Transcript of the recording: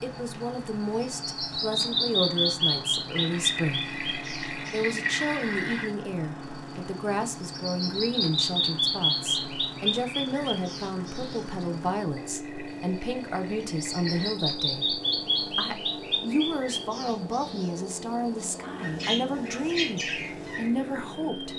It was one of the moist, pleasantly odorous nights of early spring. There was a chill in the evening air, but the grass was growing green in sheltered spots, and Geoffrey Miller had found purple-petaled violets and pink arbutus on the hill that day. You were as far above me as a star in the sky. I never dreamed, I never hoped